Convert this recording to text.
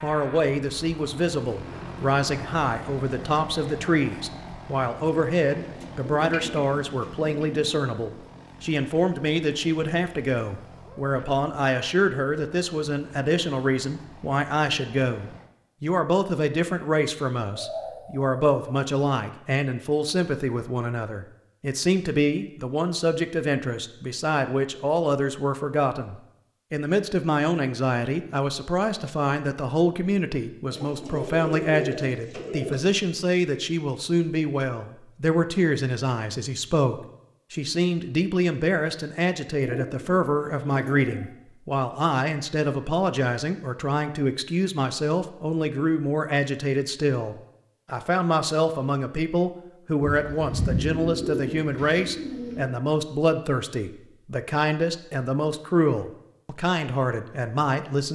Far away, the sea was visible, rising high over the tops of the trees, while overhead, the brighter stars were plainly discernible. She informed me that she would have to go, whereupon I assured her that this was an additional reason why I should go. You are both of a different race from us. You are both much alike and in full sympathy with one another. It seemed to be the one subject of interest beside which all others were forgotten. In the midst of my own anxiety, I was surprised to find that the whole community was most profoundly agitated. The physicians say that she will soon be well. There were tears in his eyes as he spoke. She seemed deeply embarrassed and agitated at the fervor of my greeting, while I, instead of apologizing or trying to excuse myself, only grew more agitated still. I found myself among a people who were at once the gentlest of the human race and the most bloodthirsty, the kindest and the most cruel, kind-hearted, and might listen